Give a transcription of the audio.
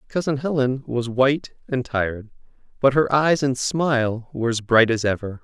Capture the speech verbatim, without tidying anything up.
Cousin Helen was white and tired, but her eyes and smile were as bright as ever.